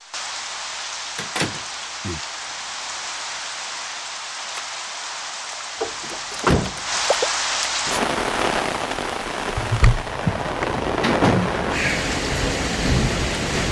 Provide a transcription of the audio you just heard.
(no speech)